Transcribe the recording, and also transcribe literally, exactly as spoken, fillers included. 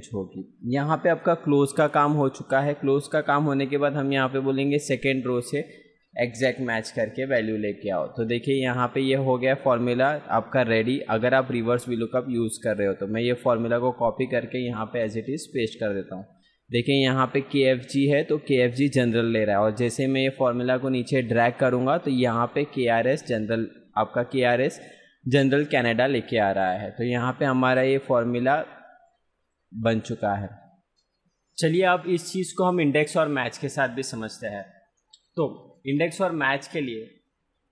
होगी। यहाँ पे आपका क्लोज का काम हो चुका है। क्लोज का काम होने के बाद हम यहाँ पे बोलेंगे सेकेंड रो से एग्जैक्ट मैच करके वैल्यू लेके आओ। तो देखिए यहाँ पे ये हो गया फॉर्मूला आपका रेडी। अगर आप रिवर्स वीलुकअप यूज़ कर रहे हो तो मैं ये फॉर्मूला को कॉपी करके यहाँ पे एज इट इज़ पेस्ट कर देता हूँ। देखिए यहाँ पे के एफ जी है तो के एफ जी जनरल ले रहा है, और जैसे मैं ये फॉर्मूला को नीचे ड्रैग करूँगा तो यहाँ पे के आर एस जनरल आपका के आर एस जनरल कनाडा लेके आ रहा है। तो यहाँ पे हमारा ये फॉर्मूला बन चुका है। चलिए अब इस चीज़ को हम इंडेक्स और मैच के साथ भी समझते हैं। तो इंडेक्स और मैच के लिए